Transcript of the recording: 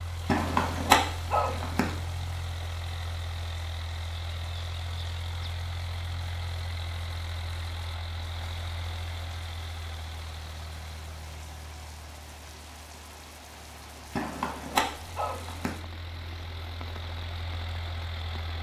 (no speech)